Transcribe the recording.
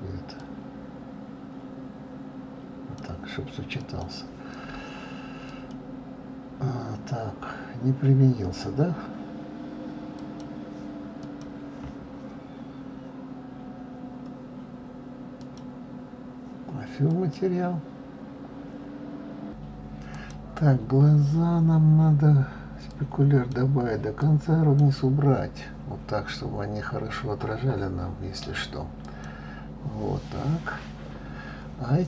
Так, чтобы сочетался. Так, не применился, да? Материал. Так, глаза нам надо спекуляр добавить, до конца вниз убрать. Вот так, чтобы они хорошо отражали нам, если что. Вот так. А